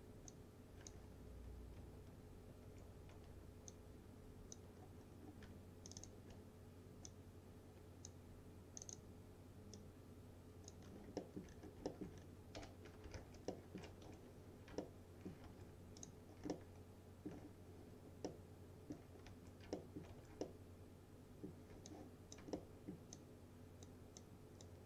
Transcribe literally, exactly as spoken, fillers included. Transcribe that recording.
(no speech)